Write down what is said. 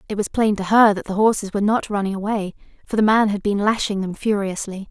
It was plain to her that the horses were not running away, for the man had been lashing them furiously.